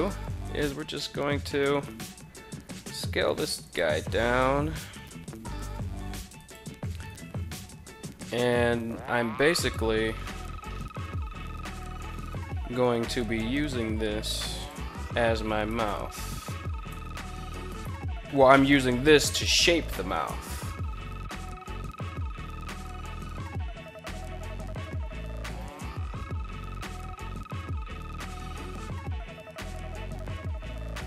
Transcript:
is we're just going to scale this guy down, and I'm basically going to be using this as my mouth. Well, I'm using this to shape the mouth.